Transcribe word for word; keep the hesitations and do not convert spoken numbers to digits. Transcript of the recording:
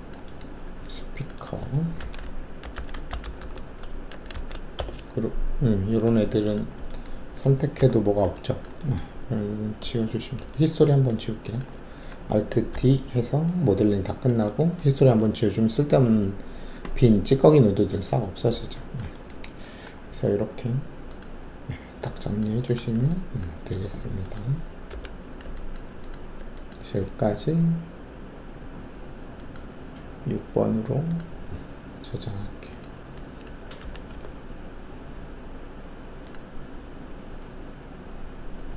스피커. 그리고 음, 이런 애들은 선택해도 뭐가 없죠. 음, 지워주시면 돼요. 히스토리 한번 지울게요. 알트 디 해서 모델링 다 끝나고 히스토리 한번 지워주면 쓸데없는 빈 찌꺼기 노드들 싹 없어지죠. 그래서 이렇게 딱 정리해 주시면 되겠습니다. 여기까지 육 번으로 저장할게요.